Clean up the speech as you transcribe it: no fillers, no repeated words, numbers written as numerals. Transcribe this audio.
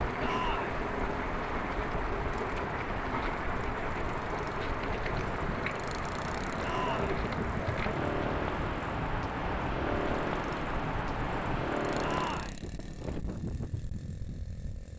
(no speech)